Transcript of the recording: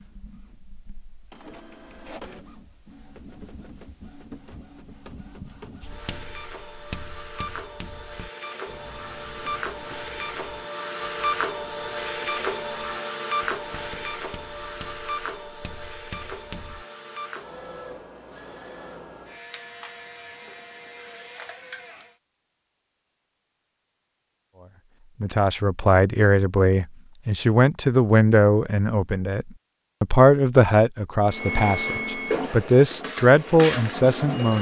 Natasha replied irritably, and she went to the window and opened it. A part of the hut across the passage, but this dreadful incessant moaning